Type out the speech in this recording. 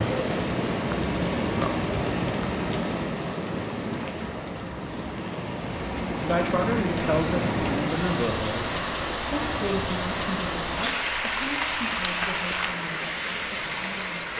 My father tells us to remember her. Let's go to